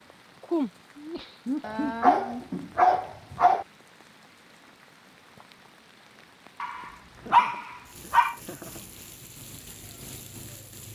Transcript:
Kum.